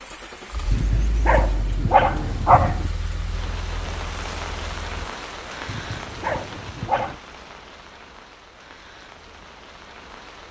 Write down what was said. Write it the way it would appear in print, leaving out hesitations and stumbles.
(no speech)